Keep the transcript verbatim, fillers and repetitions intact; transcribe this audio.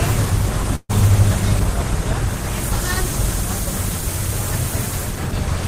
(no speech)